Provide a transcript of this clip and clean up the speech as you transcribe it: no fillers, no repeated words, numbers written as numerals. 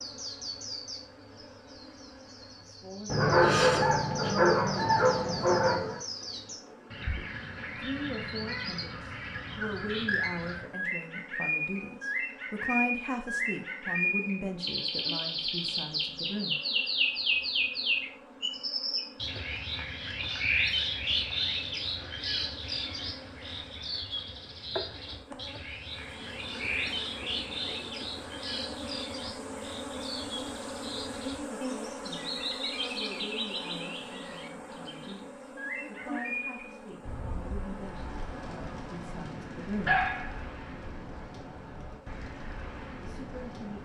Reclined half asleep on the wooden benches that lined 3 sides of the room.